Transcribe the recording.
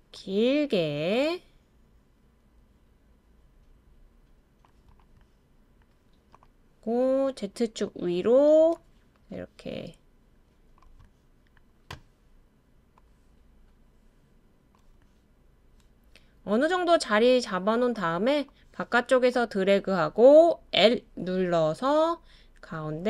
길게 고 Z축 위로 이렇게 어느 정도 자리 잡아 놓은 다음에 바깥쪽에서 드래그하고 L 눌러서 가운데